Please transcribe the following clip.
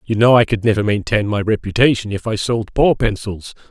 You know I could never maintain my reputation if I sold paw pencils.